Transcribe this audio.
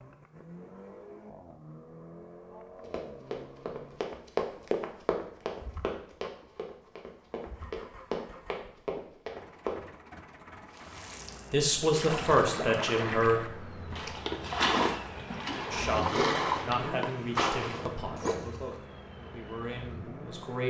This was the first that Jim heard. Shocker, not having reached him upon. Look, we were in, it was great.